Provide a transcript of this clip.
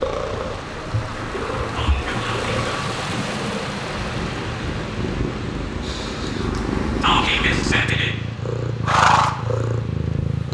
(no speech)